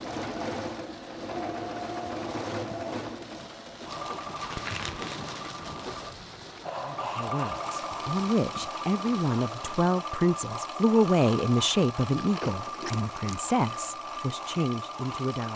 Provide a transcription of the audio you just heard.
On which every one of the 12 princes flew away in the shape of an eagle, and the princess was changed into a dove.